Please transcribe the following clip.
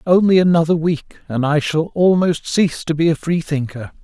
Only another week, and I shall almost cease to be a freethinker.